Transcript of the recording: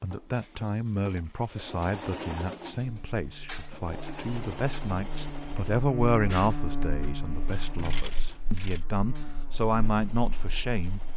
And at that time Merlin prophesied that in that same place should fight two of the best knights that ever were in Arthur's days, and the best lovers. And he had done so I might not for shame